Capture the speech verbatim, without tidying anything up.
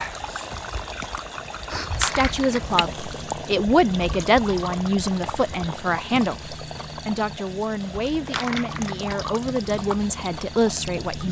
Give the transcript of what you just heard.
Statue is a club. It would make a deadly one using the foot end for a handle. And Doctor Warren waved the ornament in the air over the dead woman's head to illustrate what he